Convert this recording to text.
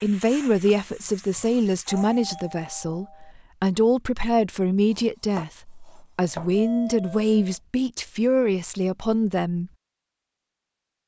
In vain were the efforts of the sailors to manage the vessel, and all prepared for immediate death, as wind and waves beat furiously upon them.